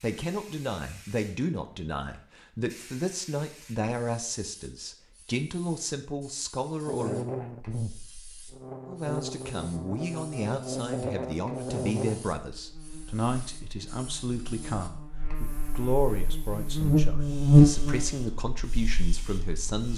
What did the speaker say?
They cannot deny, they do not deny, that for this night they are our sisters, gentle or simple, scholar or of hours to come, we on the outside have the honour to be their brothers. Tonight it is absolutely calm, with glorious bright sunshine. Suppressing the contributions from her son's